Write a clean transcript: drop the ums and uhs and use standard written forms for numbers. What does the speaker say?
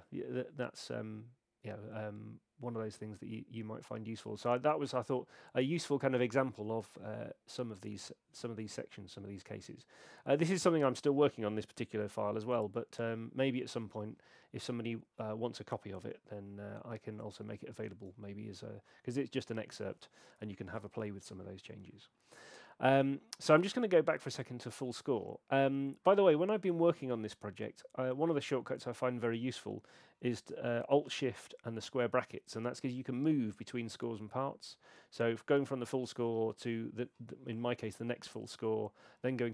that's one of those things that you might find useful. So that was, I thought, a useful kind of example of some of these sections, some of these cases. This is something I'm still working on, this particular file as well, but maybe at some point, if somebody wants a copy of it, then I can also make it available, maybe as because it's just an excerpt, and you can have a play with some of those changes. So I'm just going to go back for a second to full score. By the way, when I've been working on this project, one of the shortcuts I find very useful is Alt-Shift and the square brackets, and that's because you can move between scores and parts. So going from the full score to, in my case, the next full score, then going